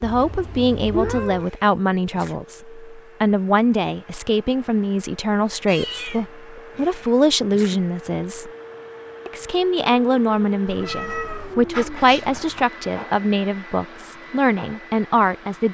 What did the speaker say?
The hope of being able to live without money troubles, and of one day escaping from these eternal straits. What a foolish illusion this is. Next came the Anglo-Norman invasion, which was quite as destructive of native books, learning, and art as the